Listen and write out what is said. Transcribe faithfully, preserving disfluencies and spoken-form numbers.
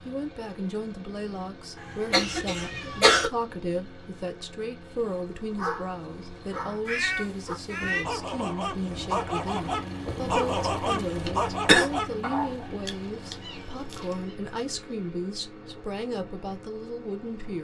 He went back and joined the Blaylocks, where he sat, less talkative, with that straight furrow between his brows that always stood as a symbol of skin being shaped within it. Bubbles, a little bit, all with the lenient waves, popcorn and ice cream booths sprang up about the little wooden pier.